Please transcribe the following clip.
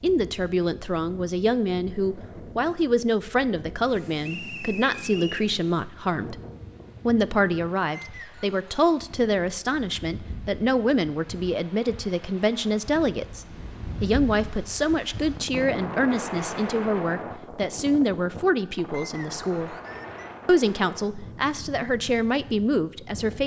In the turbulent throng was a young man who, while he was no friend of the colored man, could not see Lucretia Mott harmed. When the party arrived, they were told to their astonishment that no women were to be admitted to the convention as delegates. The young wife put so much good cheer and earnestness into her work that soon there were 40 pupils in the school. The opposing counsel asked that her chair might be moved, as her face